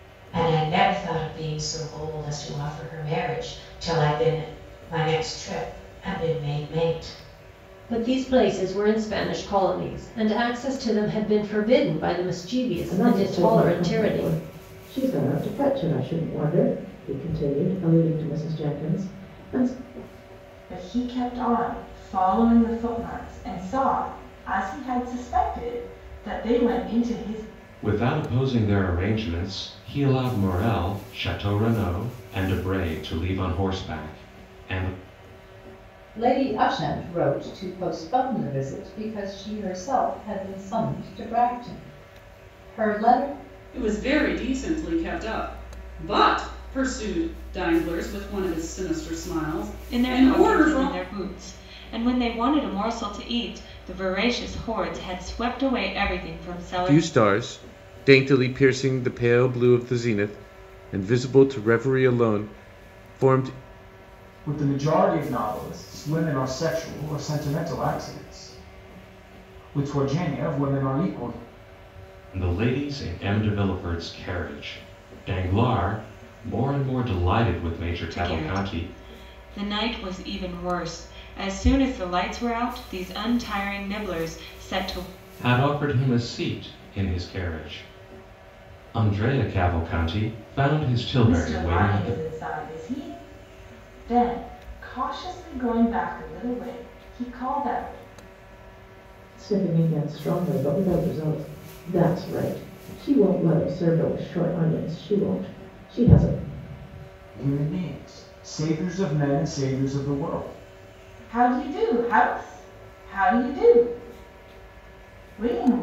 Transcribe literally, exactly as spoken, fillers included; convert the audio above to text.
And I never thought of being so bold as to offer her marriage till I'd been my next trip and been made mate. But these places were in Spanish colonies, and access to them had been forbidden by the mischievous and intolerant tyranny. She's gone out to fetch it, I shouldn't wonder, he continued, alluding to Missus Jenkins. And but he kept on, following the footmarks, and saw, as he had suspected, that they went into his... Without opposing their arrangements, he allowed Morel, Chateau Renaud, and Debray to leave on horseback, and... Lady Ushant wrote to postpone the visit because she herself had been summoned to Bragton. Her letter? It was very decently kept up. But, pursued Danglars with one of his sinister smiles, in their in order from in their boots, and when they wanted a morsel to eat, the voracious hordes had swept away everything from cellars. Few stars, daintily piercing the pale blue of the zenith, and visible to reverie alone, formed... With the majority of novelists, women are sexual or sentimental accidents. With Turgenev, women are equal. The ladies in M. de Villefort's carriage. Danglars, more and more delighted with Major Cavalcanti. The night was even worse. As soon as the lights were out, these untiring nibblers set to... had offered him a seat in his carriage. Andrea Cavalcanti found his Tilbury waiting at the... inside, is he? Then, cautiously going back a little way, he called out, sniffing again stronger, but without result. That's right. She won't let him serve her with short onions. She won't. She hasn't. Here it is. Saviors of men, saviors of the world. How do you do, House? How do you do? Waiting